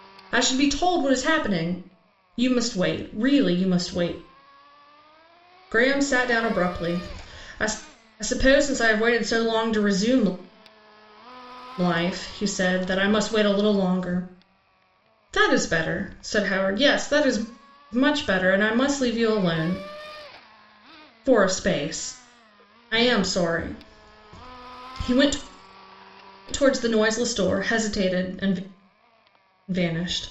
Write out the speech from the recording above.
I should be told what is happening. You must wait. Really, you must wait. Graham sat down abruptly. I suppose since I have waited so long to resume life, he said, that I must wait a little longer. That is better, said Howard. Yes, that is much better, and I must leave you alone. For a space. I am sorry. He went towards the noiseless door, hesitated, and vanished.